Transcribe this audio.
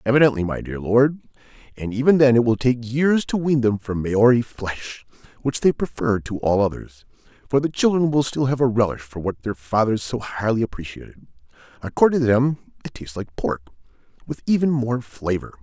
Evidently, my dear lord, and even then it will take years to wean them from Maori flesh, which they prefer to all others, for the children will still have a relish for what their fathers so highly appreciated. According to them, it tastes like pork, with even more flavor.